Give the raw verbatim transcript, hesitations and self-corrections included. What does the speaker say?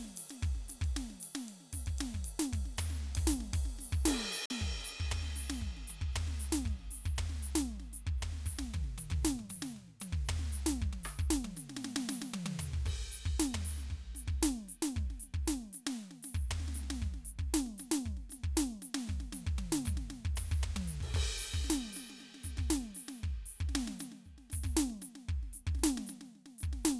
(no speech)